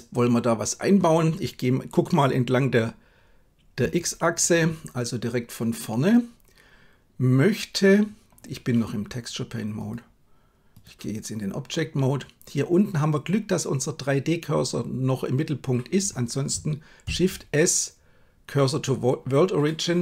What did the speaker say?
wollen wir da was einbauen. Ich gucke mal entlang der X-Achse, also direkt von vorne. Ich bin noch im Texture Paint Mode. Ich gehe jetzt in den Object Mode. Hier unten haben wir Glück, dass unser 3D-Cursor noch im Mittelpunkt ist. Ansonsten Shift S, Cursor to World Origin.